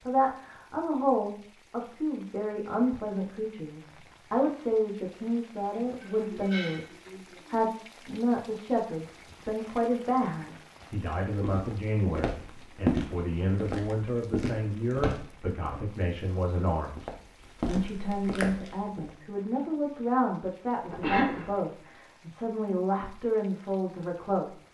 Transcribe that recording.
So that, on the whole, of two very unpleasant creatures, I would say the king's daughter would have been worse, had not the shepherd been quite as bad. He died in the month of January, and before the end of the winter of the same year, the Gothic nation was in arms. Then she turned again to Agnes, who had never looked round but sat with her back to both, and suddenly laughter enfolded her cloak.